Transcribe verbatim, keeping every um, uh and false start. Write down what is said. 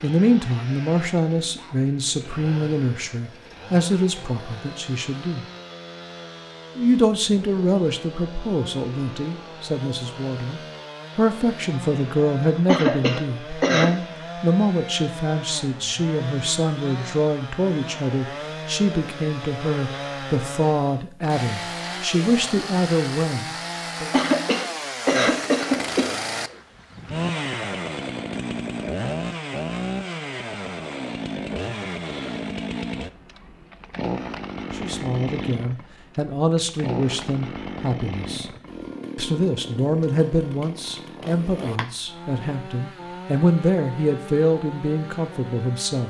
In the meantime, the Marchioness reigns supreme in the nursery, as it is proper that she should do. "You don't seem to relish the proposal, Letty," said Missus Wardle. Her affection for the girl had never been deep, and the moment she fancied she and her son were drawing toward each other, she became to her the thawed adder. She wished the adder well. She smiled again, and honestly wished them happiness. To this, Norman had been once, and but once, at Hampton, and when there he had failed in being comfortable himself.